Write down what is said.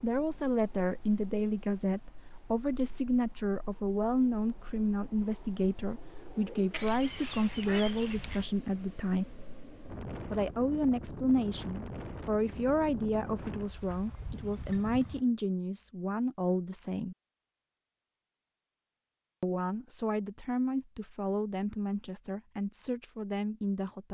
There was a letter in the Daily Gazette over the signature of a well-known criminal investigator which gave rise to considerable discussion at the time. But I owe you an explanation, for if your idea of it was wrong, it was a mighty ingenious one all the same. So I determined to follow them to Manchester and search for them in the hotel.